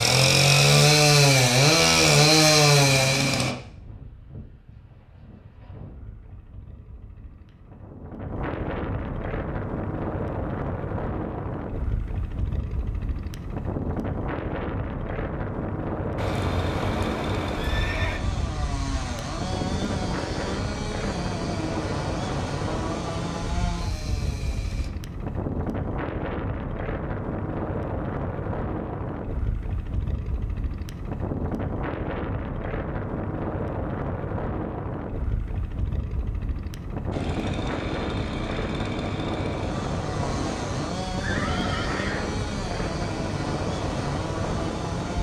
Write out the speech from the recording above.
(no speech)